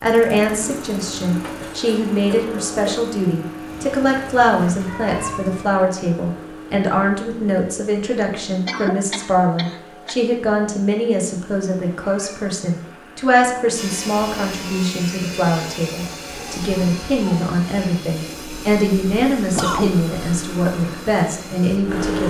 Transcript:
At her aunt's suggestion, she had made it her special duty to collect flowers and plants for the flower table, and armed with notes of introduction from Mrs. Barlow, she had gone to many a supposedly close person to ask for some small contribution to the flower table, to give an opinion on everything, and a unanimous opinion as to what looked best in any particular